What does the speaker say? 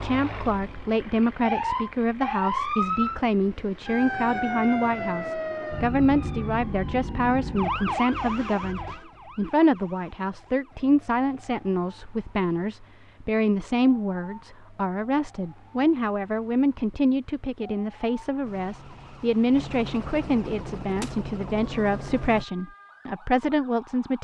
Champ Clark, late Democratic Speaker of the House, is declaiming to a cheering crowd behind the White House, "Governments derive their just powers from the consent of the governed." In front of the White House, 13 silent sentinels with banners bearing the same words are arrested. When, however, women continued to picket in the face of arrest, the administration quickened its advance into the venture of suppression of President Wilson's material.